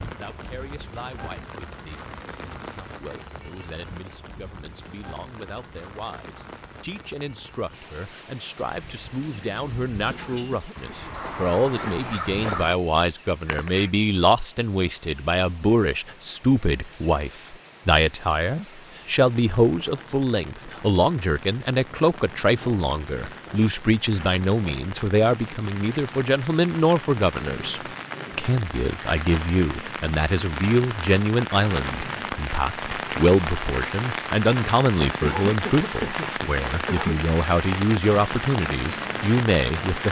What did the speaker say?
Thou carriest thy wife with thee. It is not well for those that administer governments to be long without their wives. Teach and instruct her, and strive to smooth down her natural roughness. For all that may be gained by a wise governor may be lost and wasted by a boorish, stupid wife. Thy attire shall be hose of full length, a long jerkin, and a cloak a trifle longer. Loose breeches by no means, for they are becoming neither for gentlemen nor for governors. Can give, I give you, and that is a real, genuine island, compact, well-proportioned, and uncommonly fertile and fruitful, where, if you know how to use your opportunities, you may, with the